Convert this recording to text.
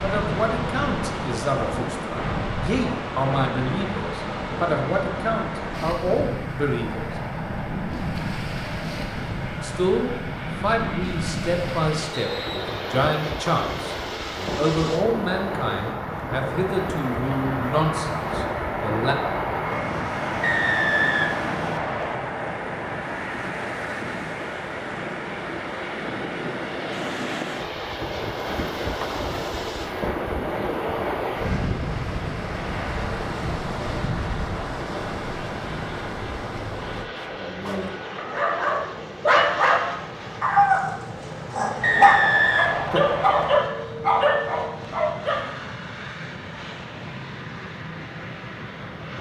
But what counts is Zarathustra. Ye are my believers, but what counts are all believers. Still, fight we step by step with giant chance. Over all mankind have hitherto ruled nonsense, the lack.